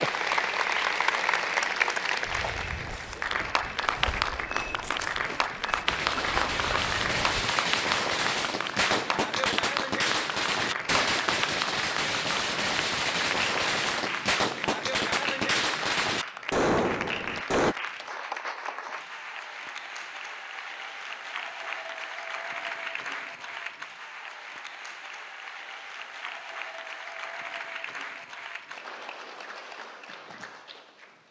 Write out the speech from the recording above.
(no speech)